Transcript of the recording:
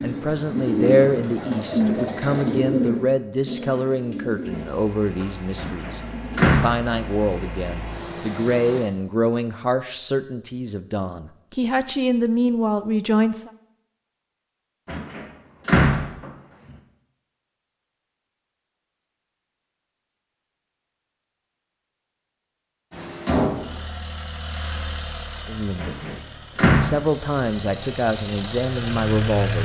And presently there in the east would come again the red discoloring curtain over these mysteries, the finite world again, the grey and growing harsh certainties of dawn. Kihachi in the meanwhile rejoined several times I took out and examined my revolver,